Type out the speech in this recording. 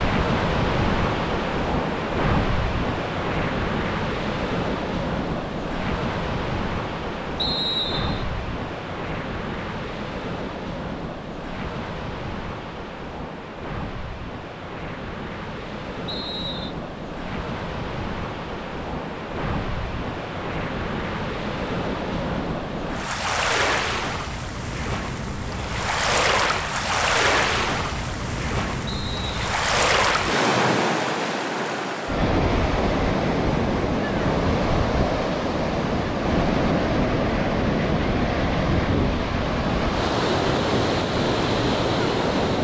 (no speech)